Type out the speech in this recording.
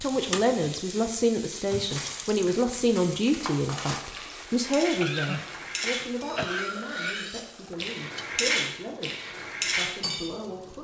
Tom Mitchell Leonard's was last seen at the station, when he was last seen on duty, in fact. Miss Hale was there, walking about with a young man whom Betsy believed killed Leonard by some blow or punch.